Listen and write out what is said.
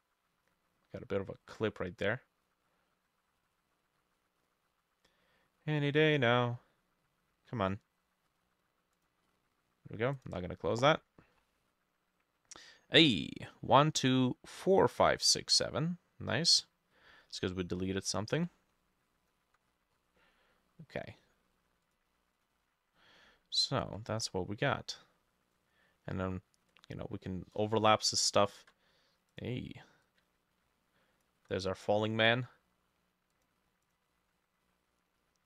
Got a bit of a clip right there. Any day now. Come on. There we go. I'm not going to close that. Hey, 1, 2, 4, 5, 6, 7. Nice. It's because we deleted something. Okay. So that's what we got. And then, you know, we can overlap this stuff. Hey. There's our falling man.